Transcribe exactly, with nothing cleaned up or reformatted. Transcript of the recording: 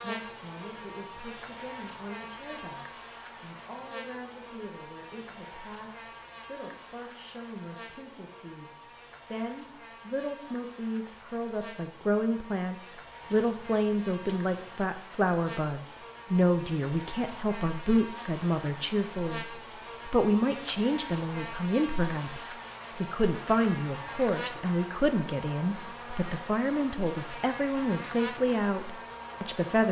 Next day, it was pushed again on the chair back, and all around the theatre where it had passed little sparks shone like tinsel seeds. Then little smoke wreaths curled up like growing plants, little flames opened like fat flower buds. "No, dear, we can't help our boots," said Mother cheerfully. "But we might change them when we come in, perhaps. We couldn't find you, of course, and we couldn't get in, but the firemen told us everyone was safely out." "Catch the feather!"